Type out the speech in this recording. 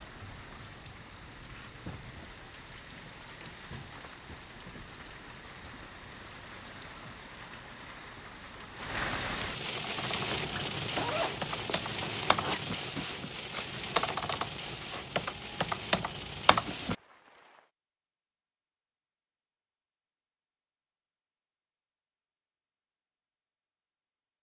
(no speech)